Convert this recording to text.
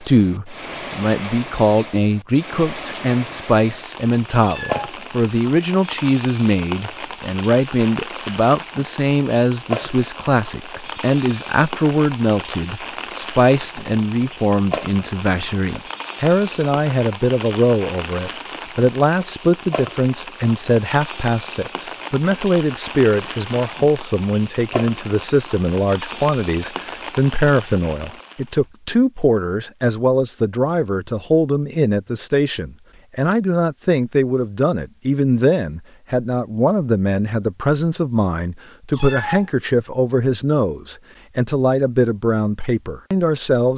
2 might be called a recooked and spiced Emmentaler, for the original cheese is made and ripened about the same as the Swiss classic, and is afterward melted, spiced, and reformed into Vacherie. Harris and I had a bit of a row over it, but at last split the difference and said 6:30. But methylated spirit is more wholesome when taken into the system in large quantities than paraffin oil. It took 2 porters as well as the driver to hold him in at the station, and I do not think they would have done it, even then, had not one of the men had the presence of mind to put a handkerchief over his nose and to light a bit of brown paper. We find ourselves